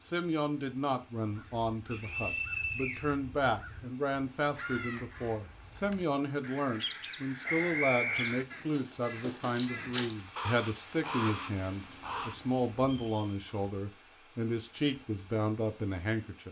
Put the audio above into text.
Semyon did not run on to the hut, but turned back and ran faster than before. Semyon had learnt, when still a lad, to make flutes out of a kind of reed. He had a stick in his hand, a small bundle on his shoulder, and his cheek was bound up in a handkerchief.